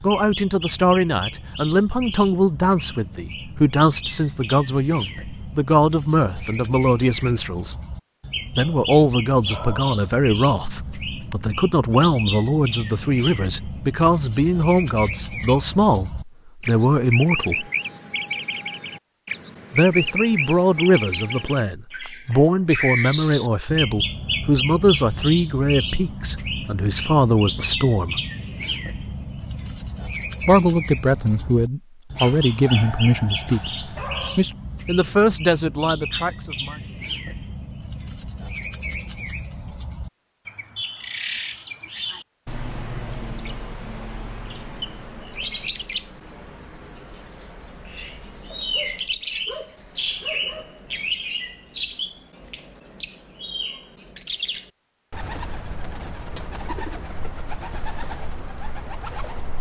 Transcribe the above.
Go out into the starry night, and Limpang Tung will dance with thee, who danced since the gods were young, the god of mirth and of melodious minstrels. Then were all the gods of Pegana very wroth, but they could not whelm the lords of the 3 rivers, because, being home gods, though small, they were immortal. There be 3 broad rivers of the plain, born before memory or fable, whose mothers are 3 grey peaks, and whose father was the storm. Bargle looked at Breton, who had already given him permission to speak. In the first desert lie the tracks of mighty...